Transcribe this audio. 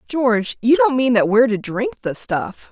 George, you don't mean that we're to drink the stuff?